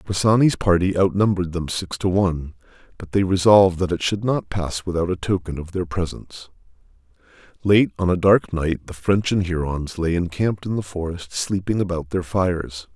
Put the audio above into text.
Bressani's party outnumbered them 6-1, but they resolved that it should not pass without a token of their presence. Late on a dark night, the French and Hurons lay encamped in the forest, sleeping about their fires.